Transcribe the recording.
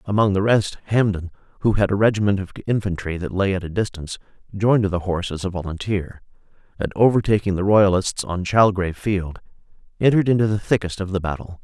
Among the rest, Hamden, who had a regiment of infantry that lay at a distance, joined the horse as a volunteer, and overtaking the Royalists on Chalgrave Field, entered into the thickest of the battle.